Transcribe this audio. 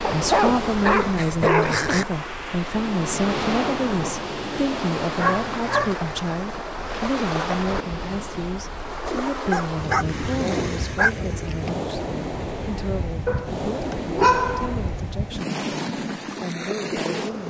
I sprung up and recognizing that it was Eva, and found myself, nevertheless, thinking of the love outspoken child, blue eyed American past years, who had been one of my poor mother's great maternal hopes. Into a world devoted to her, tender of dejection, and lured by a woman